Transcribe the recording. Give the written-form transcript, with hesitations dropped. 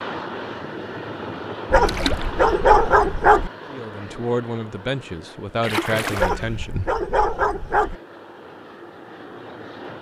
And toward one of the benches without attracting attention.